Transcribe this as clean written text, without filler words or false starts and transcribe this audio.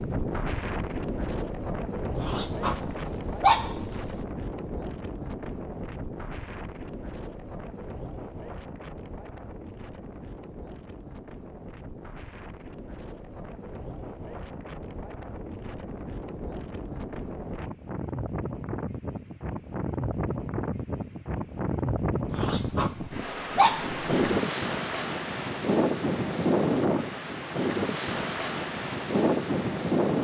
(no speech)